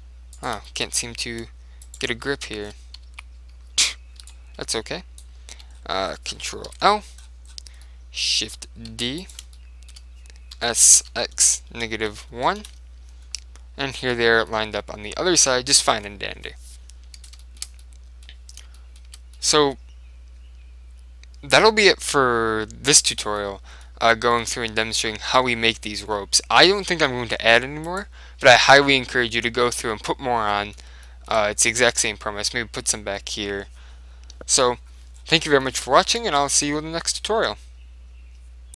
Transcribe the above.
Can't seem to get a grip here. That's okay. Control L, Shift D, SX -1, and here they're lined up on the other side, just fine and dandy. So that'll be it for this tutorial, going through and demonstrating how we make these ropes. I don't think I'm going to add any more, but I highly encourage you to go through and put more on. It's the exact same premise, maybe put some back here. So thank you very much for watching, and I'll see you in the next tutorial.